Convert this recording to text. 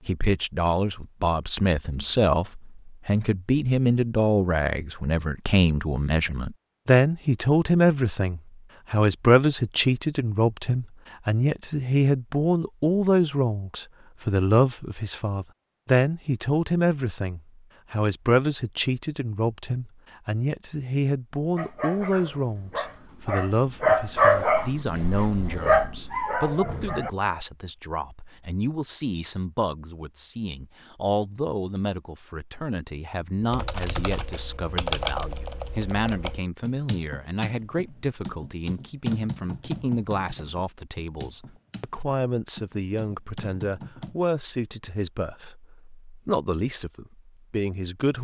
He pitched dollars with Bob Smith himself, and could beat him into doll rags whenever it came to a measurement. Then he told him everything, how his brothers had cheated and robbed him, and yet he had borne all those wrongs for the love of his father. Then he told him everything, how his brothers had cheated and robbed him, and yet he had borne all those wrongs for the love of his father. These are known germs, but look through the glass at this drop, and you will see some bugs worth seeing, although the medical fraternity have not as yet discovered their value. His manner became familiar, and I had great difficulty in keeping him from kicking the glasses off the tables. The requirements of the young pretender were suited to his birth, not the least of them being his good